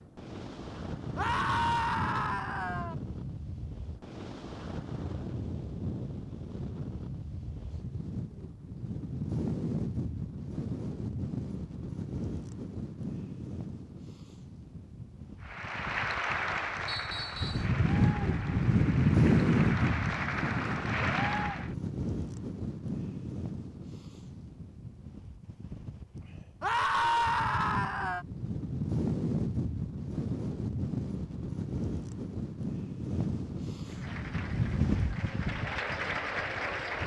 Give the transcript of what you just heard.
(no speech)